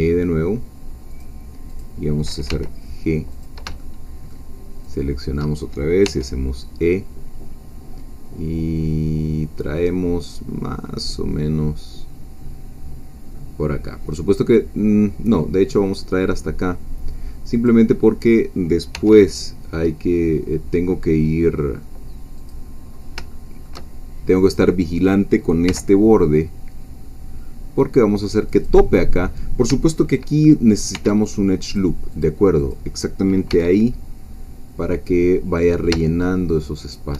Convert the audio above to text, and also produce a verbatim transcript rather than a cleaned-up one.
E de nuevo y vamos a hacer G, seleccionamos otra vez y hacemos E y traemos más o menos por acá. Por supuesto que mmm, no, de hecho vamos a traer hasta acá, simplemente porque después hay que eh, tengo que ir tengo que estar vigilante con este borde, porque vamos a hacer que tope acá. Por supuesto que aquí necesitamos un edge loop, de acuerdo, exactamente ahí, para que vaya rellenando esos espacios.